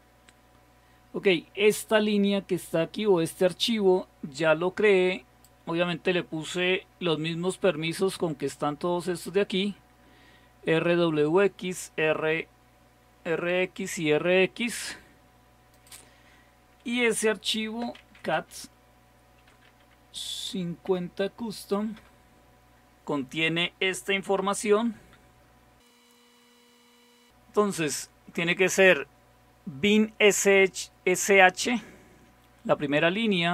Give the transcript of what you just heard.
Ok, esta línea que está aquí o este archivo ya lo creé. Obviamente le puse los mismos permisos con que están todos estos de aquí. RWX, RX y RX. Y ese archivo cats 50 custom contiene esta información. Entonces tiene que ser bin sh, la primera línea.